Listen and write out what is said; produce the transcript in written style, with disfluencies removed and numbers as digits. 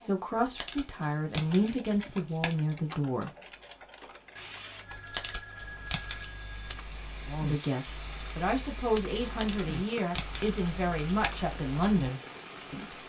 So Crofts retired and leaned against the wall near the door. All the guests. But I suppose 800 a year isn't very much up in London.